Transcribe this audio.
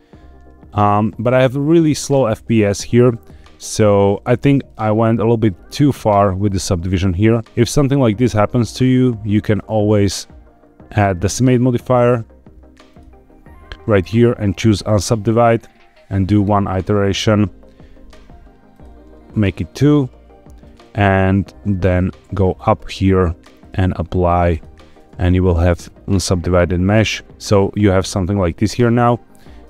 But I have a really slow FPS here, so I think I went a little bit too far with the subdivision here. If something like this happens to you, you can always add decimate modifier right here and choose unsubdivide and do 1 iteration, make it 2, and then go up here and apply, and you will have unsubdivided mesh. So you have something like this here now.